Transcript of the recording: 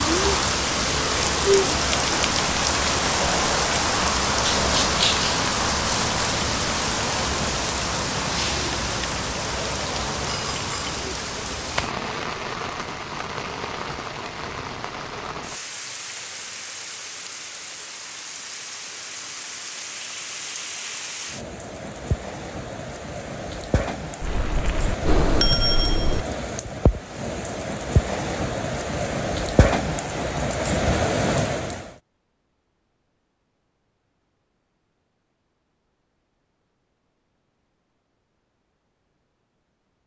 (no speech)